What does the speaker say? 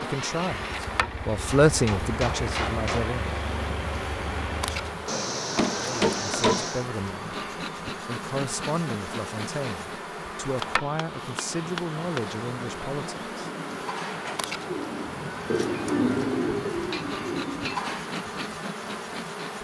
contrived while flirting with the Duchess of Mazarin. Considered Beverly in corresponding with La Fontaine to acquire a considerable knowledge of English politics.